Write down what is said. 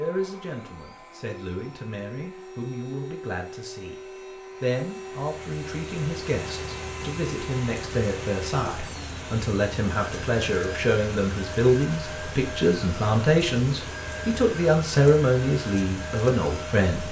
"Here is a gentleman," said Louis to Mary, "whom you will be glad to see." Then, after entreating his guests to visit him next day at Versailles, and to let him have the pleasure of showing them his buildings, pictures, and plantations, he took the unceremonious leave of an old friend.